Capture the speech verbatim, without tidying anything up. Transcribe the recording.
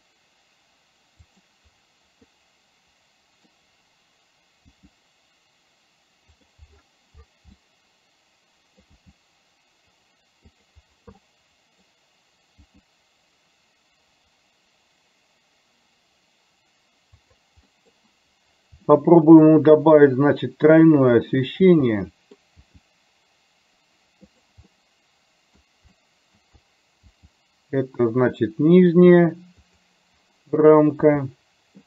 Попробуем добавить, значит, тройное освещение. Это значит нижняя рамка.